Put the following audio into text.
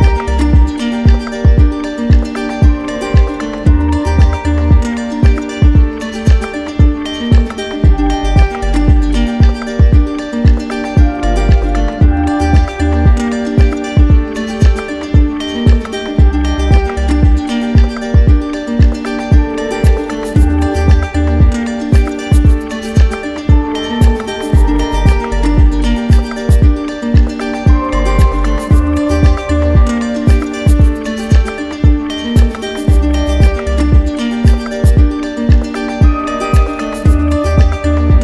(no speech)